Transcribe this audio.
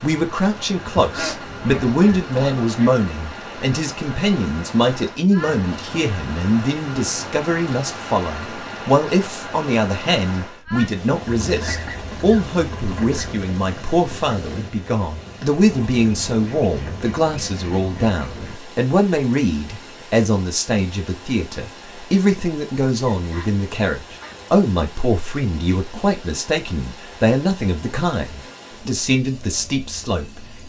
We were crouching close, but the wounded man was moaning, and his companions might at any moment hear him, and then discovery must follow. While if, on the other hand, we did not resist, all hope of rescuing my poor father would be gone. The weather being so warm, the glasses are all down, and one may read, as on the stage of a theatre, everything that goes on within the carriage. Oh, my poor friend, you are quite mistaken. They are nothing of the kind. Descended the steep slope,